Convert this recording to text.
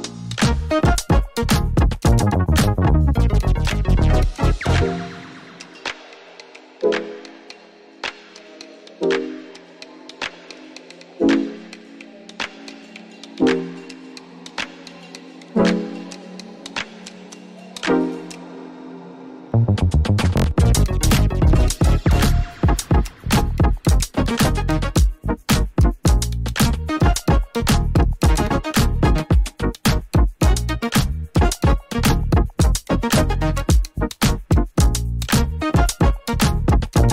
(no speech)